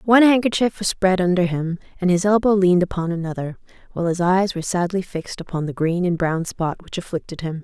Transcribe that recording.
One handkerchief was spread under him, and his elbow leaned upon another, while his eyes were sadly fixed upon the green and brown spot which afflicted him.